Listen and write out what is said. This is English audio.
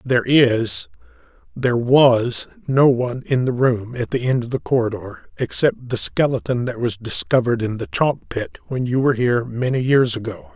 There was no one in the room at the end of the corridor except the skeleton that was discovered in the chalk pit when you were here many years ago.